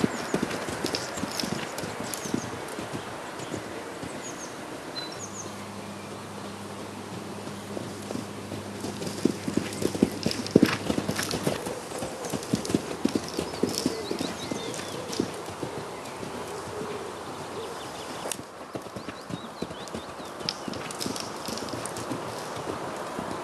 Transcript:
(no speech)